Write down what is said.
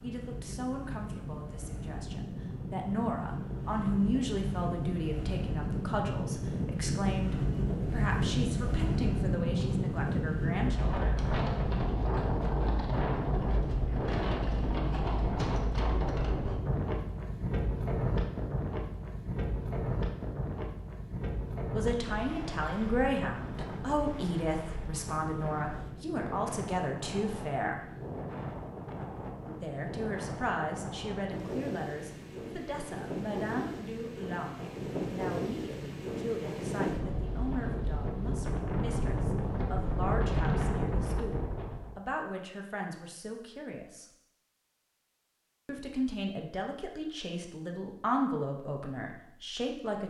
Edith looked so uncomfortable at this suggestion that Nora, on whom usually fell the duty of taking up the cudgels, exclaimed, "Perhaps she's repenting for the way she's neglected her grandchildren." Was a tiny Italian greyhound. "Oh, Edith," responded Nora, "you are altogether too fair." There, to her surprise, she read in clear letters, "Fidessa, Madame du Lac." Now immediately, Julia decided that the owner of the dog must be the mistress of a large house near the school, about which her friends were so curious. It proved to contain a delicately chased little envelope opener, shaped like a